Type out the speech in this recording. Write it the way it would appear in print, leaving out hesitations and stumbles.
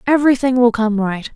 Everything will come right.